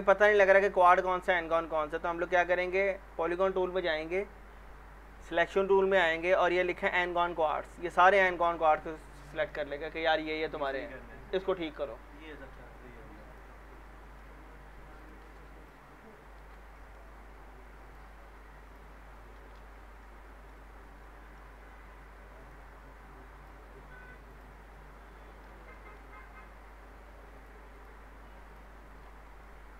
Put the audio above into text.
पता नहीं लग रहा कि क्वाड कौन सा एनगॉन कौन सा, तो हम लोग क्या करेंगे, पॉलीगॉन टूल में जाएंगे, सिलेक्शन टूल में आएंगे और ये लिखे एनगॉन क्वाड्स, ये सारे एनगॉन क्वाड्स को सिलेक्ट कर लेगा कि यार ये तुम्हारे हैं, इसको ठीक करो।